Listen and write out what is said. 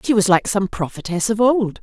She was like some prophetess of old.